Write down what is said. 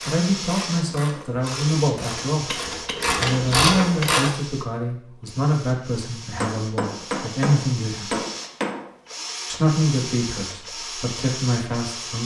Reddit myself that I was in the boat after all. And that I knew that Mr. Ducati was not a bad person to have on board if anything did happen. It's nothing but beat hurt, but kept my fast